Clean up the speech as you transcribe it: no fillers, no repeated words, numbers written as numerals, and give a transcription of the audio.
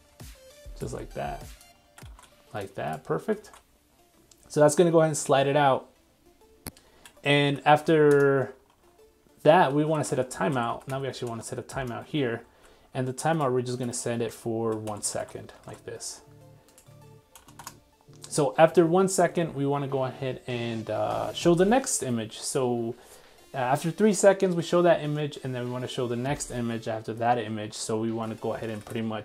Just like that. Like that, perfect. So that's gonna go ahead and slide it out. And after that, we wanna set a timeout. Now we actually wanna set a timeout here. And the timeout, we're just gonna set it for 1 second, like this. So after 1 second, we wanna go ahead and show the next image. So after 3 seconds, we show that image, and then we wanna show the next image after that image. So we wanna go ahead and pretty much